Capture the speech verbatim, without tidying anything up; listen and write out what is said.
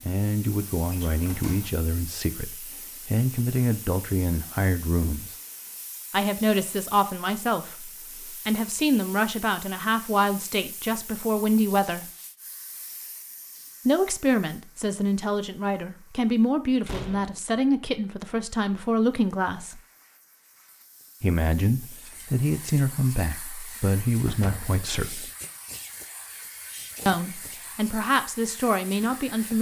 and you would go on writing to each other in secret, and committing adultery in hired rooms. I have noticed this often myself, and have seen them rush about in a half-wild state just before windy weather. No experiment, says an intelligent writer, can be more beautiful than that of setting a kitten for the first time before a looking-glass. He imagined that he had seen her come back, but he was not quite certain. No, and perhaps this story may not be unfamiliar